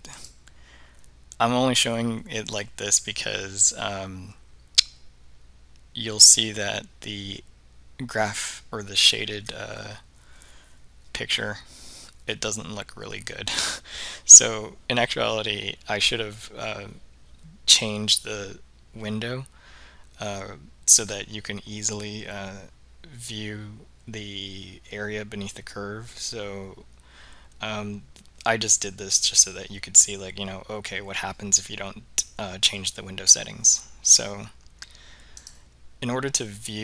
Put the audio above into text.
I'm only showing it like this because you'll see that the graph or the shaded picture, it doesn't look really good. So in actuality, I should have changed the window so that you can easily view the area beneath the curve. So I just did this just so that you could see, like, you know, okay, what happens if you don't change the window settings. So in order to view